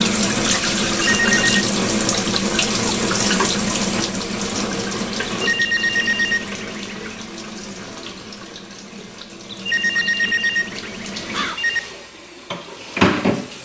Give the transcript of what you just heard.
(no speech)